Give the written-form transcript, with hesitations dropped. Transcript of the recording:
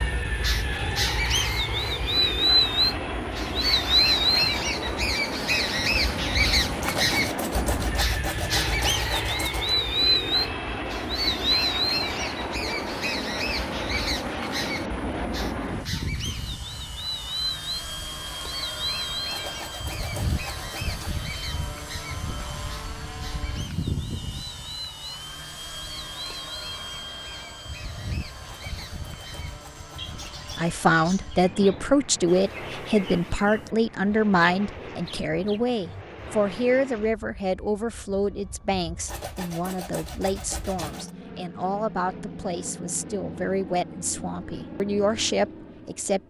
I found that the approach to it had been partly undermined and carried away, for here the river had overflowed its banks in one of the late storms, and all about the place was still very wet and swampy. Your ship, except